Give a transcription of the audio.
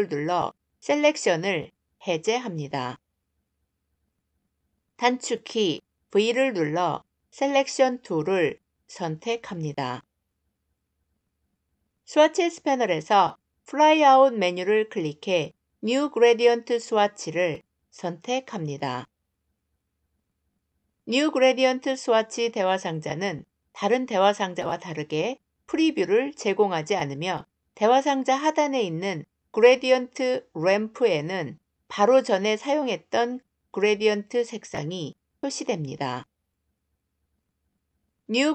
눌러 셀렉션을 해제합니다. 단축키 V를 눌러 셀렉션 툴을 선택합니다. 스와치스 패널에서 플라이아웃 메뉴를 클릭해 New Gradient 스와치를 선택합니다. New Gradient 스와치 대화 상자는 다른 대화 상자와 다르게 프리뷰를 제공하지 않으며 대화 상자 하단에 있는 Gradient 램프에는 바로 전에 사용했던 그레디언트 색상이 표시됩니다. New